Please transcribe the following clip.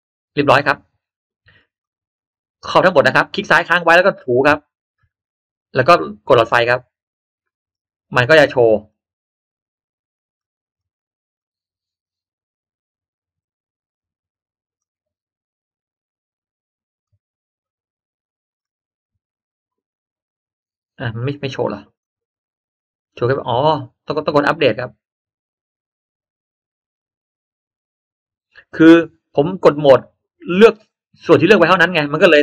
เรียบร้อยครับเข้าทั้งหมดนะครับคลิกซ้ายค้างไว้แล้วก็ถูครับแล้วก็กดหลอดไฟครับมันก็จะโชว์ไม่โชว์เหรอโชว์แค่อ๋อต้องกดอัปเดตครับคือผมกดโหมดเลือกส่วนที่เลือกไว้เท่านั้นไงมันก็เลย